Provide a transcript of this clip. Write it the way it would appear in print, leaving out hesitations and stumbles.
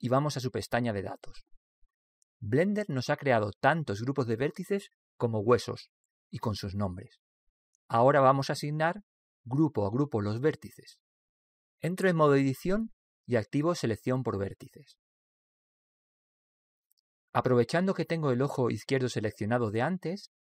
y vamos a su pestaña de datos. Blender nos ha creado tantos grupos de vértices como huesos y con sus nombres. Ahora vamos a asignar grupo a grupo los vértices. Entro en modo edición y activo selección por vértices. Aprovechando que tengo el ojo izquierdo seleccionado de antes,